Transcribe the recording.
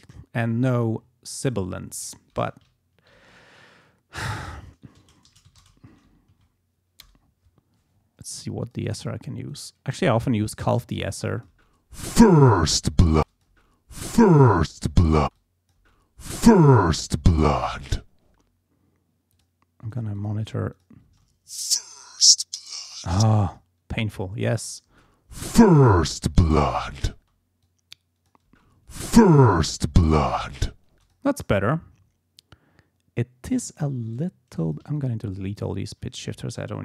and no sibilance, but let's see what deesser I can use. Actually, I often use Calf deesser. First blood. First blood. First blood. I'm gonna monitor. First blood. Ah, painful, yes. First blood. First blood. That's better. It is a little... I'm going to delete all these pitch shifters I don't